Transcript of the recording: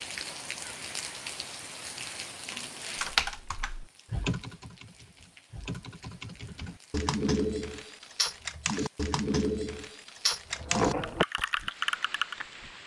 (no speech)